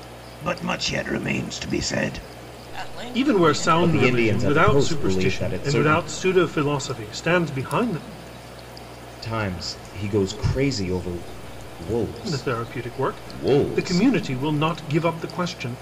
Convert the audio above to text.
But much yet remains to be said. Even where sound religion, without superstition and without pseudo-philosophy, stands behind them. At times, he goes crazy over wolves. The therapeutic work. Wolves. The community will not give up the question